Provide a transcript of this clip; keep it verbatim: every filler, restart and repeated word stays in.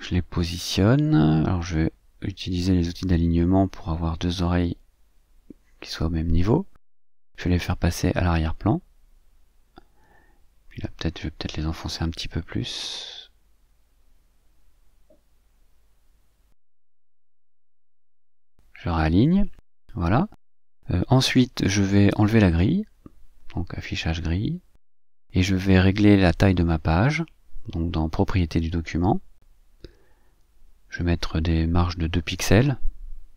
Je les positionne. Alors je vais utiliser les outils d'alignement pour avoir deux oreilles qui soient au même niveau. Je vais les faire passer à l'arrière-plan. Puis là peut-être je vais peut-être les enfoncer un petit peu plus. Je réaligne. Voilà. Euh, ensuite je vais enlever la grille. Donc affichage grille. Et je vais régler la taille de ma page. Donc dans propriétés du document. Je vais mettre des marges de deux pixels.